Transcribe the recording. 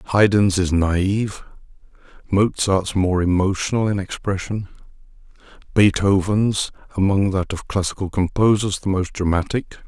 Haydn's is naive, Mozart's more emotional in expression, Beethoven's, among that of classical composers, the most dramatic,